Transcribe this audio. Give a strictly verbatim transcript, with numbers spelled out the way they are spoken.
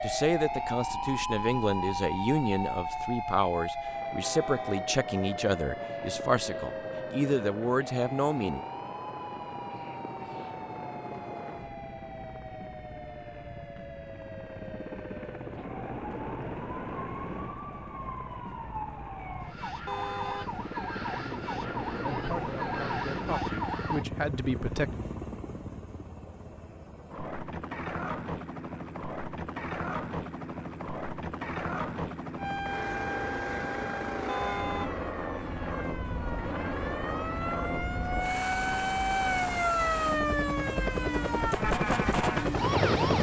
To say that the Constitution of England is a union of three powers reciprocally checking each other is farcical. Either the words have no meaning, and part of their property, which had to be protected.